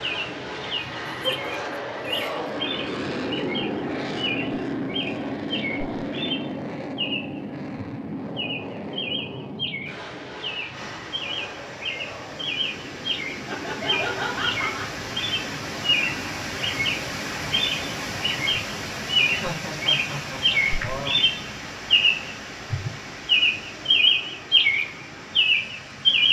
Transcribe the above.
(no speech)